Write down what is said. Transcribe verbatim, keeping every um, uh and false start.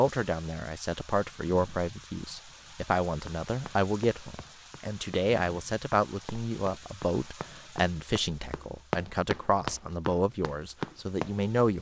altar down there I set apart for your private use. If I want another, I will get one. And today I will set about looking you up a boat and fishing tackle, and cut a cross on the bow of yours, so that you may know your